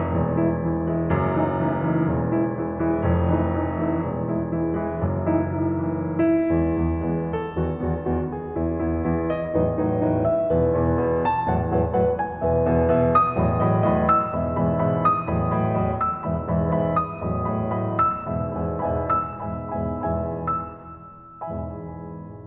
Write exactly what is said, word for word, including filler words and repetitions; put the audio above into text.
(no speech)